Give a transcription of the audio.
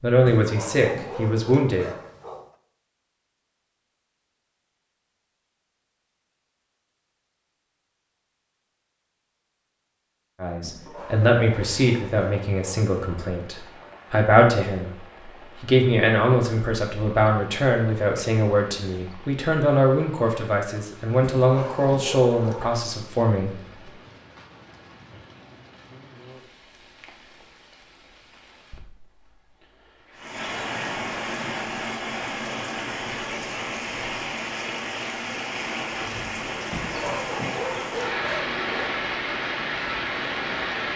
Not only was he sick, he was wounded. And let me proceed without making a single complaint. I bowed to him. He gave me an almost imperceptible bow in return, without saying a word to me. We turned on our Ruhmkorff devices and went along a coral shoal in the process of forming.